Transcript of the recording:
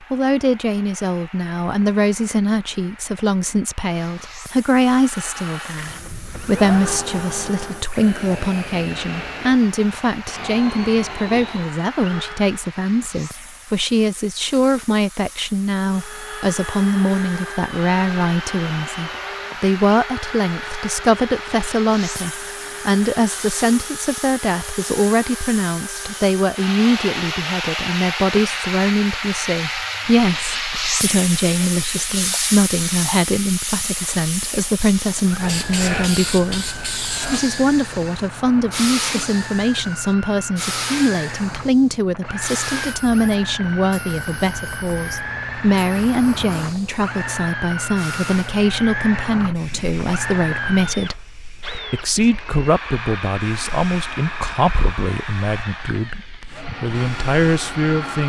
Although dear Jane is old now, and the roses in her cheeks have long since paled, her grey eyes are still there, with their mischievous little twinkle upon occasion. And, in fact, Jane can be as provoking as ever when she takes a fancy, for she is as sure of my affection now as upon the morning of that rare ride to Windsor. They were at length discovered at Thessalonica, and as the sentence of their death was already pronounced, they were immediately beheaded and their bodies thrown into the sea. Yes, returned Jane maliciously, nodding her head in emphatic assent as the Princess and Brandon rode on before us. It is wonderful what a fund of useless information some persons accumulate and cling to with a persistent determination worthy of a better cause. Mary and Jane travelled side by side with an occasional companion or two as the road permitted. Exceed corruptible bodies almost incomparably in magnitude, for the entire sphere of things